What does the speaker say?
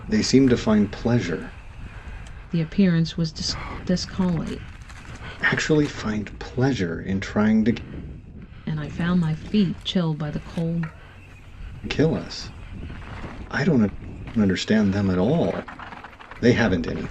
They seem to find pleasure. The appearance was disconsolate. Actually find pleasure in trying to... And I found my feet chilled by the cold. Kill us? I don't understand them at all. They haven't any